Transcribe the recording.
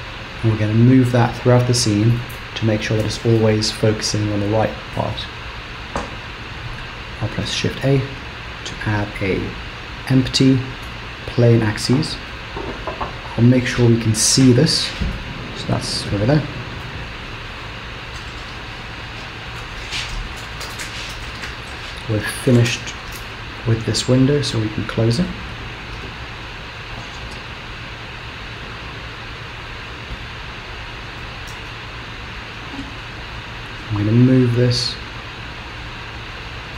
And we're going to move that throughout the scene to make sure that it's always focusing on the right part. I'll press Shift A to add a empty plane axis. I'll make sure we can see this, so that's over there. We're finished with this window, so we can close it. I'm going to move this